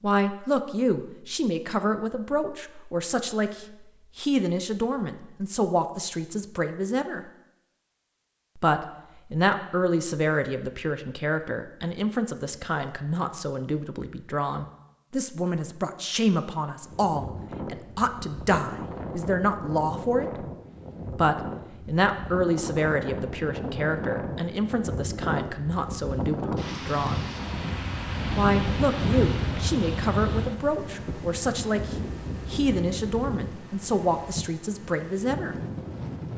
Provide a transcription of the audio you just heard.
Why, look you, she may cover it with a brooch, or such like heathenish adornment, and so walk the streets as brave as ever." But, in that early severity of the Puritan character, an inference of this kind could not so indubitably be drawn. "This woman has brought shame upon us all, and ought to die. Is there not law for it?" But, in that early severity of the Puritan character, an inference of this kind could not so indubitably be drawn. Why, look you, she may cover it with a brooch, or such like heathenish adornment, and so walk the streets as brave as ever.